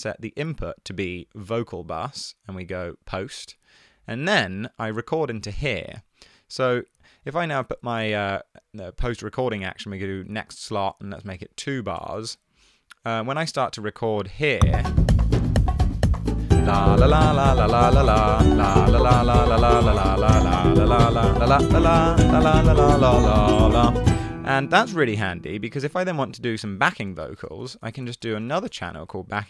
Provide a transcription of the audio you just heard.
set the input to be vocal bass, and we go post, and then I record into here. So if I now put my post recording action, we go to next slot, and let's make it 2 bars. When I start to record here, la la la la la la la la la la la la la la la la la la la la. And that's really handy, because if I then want to do some backing vocals, I can just do another channel called backing